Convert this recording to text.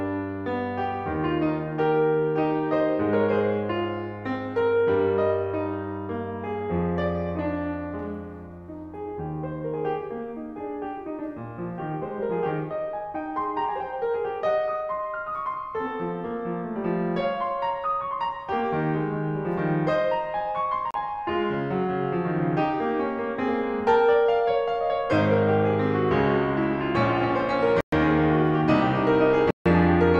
(no speech)